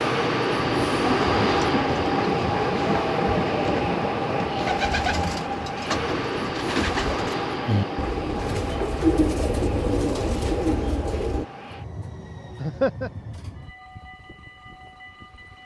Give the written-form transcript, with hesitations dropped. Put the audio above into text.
(no speech)